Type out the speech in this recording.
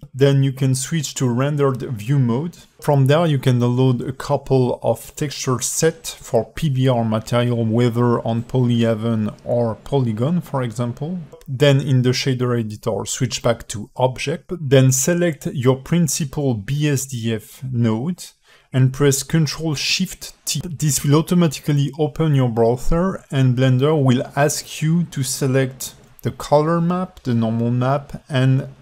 Then you can switch to rendered view mode. From there you can download a couple of texture sets for PBR material, whether on Polyhaven or Polygon, for example. Then in the shader editor, switch back to Object. Then select your principal BSDF node and press Ctrl-Shift-T. This will automatically open your browser and Blender will ask you to select the color map, the normal map, and